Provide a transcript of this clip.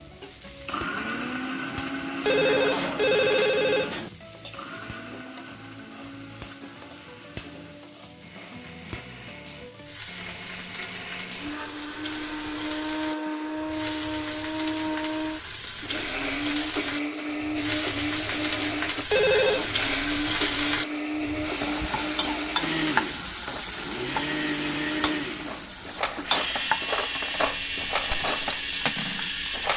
(no speech)